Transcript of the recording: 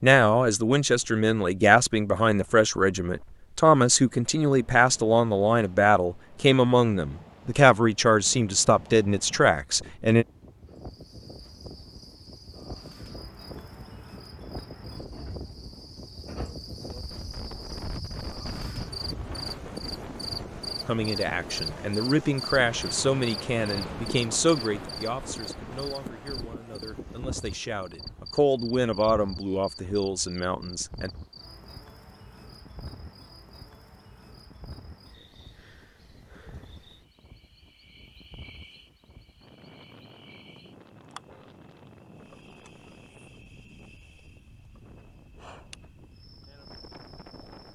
Now, as the Winchester men lay gasping behind the fresh regiment, Thomas, who continually passed along the line of battle, came among them. The cavalry charge seemed to stop dead in its tracks, and coming into action, and the ripping crash of so many cannon became so great that the officers could no longer hear one another unless they shouted. A cold wind of autumn blew off the hills and mountains, and